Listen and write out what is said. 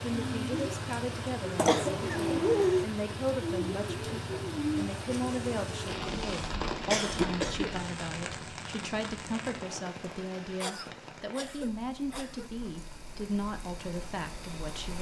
When the fugitives crowded together in the city gate, and laid hold of them much people, and they could not avail to shut the gate, all the time that she thought about it, she tried to comfort herself with the idea that what he imagined her to be did not alter the fact of what she was.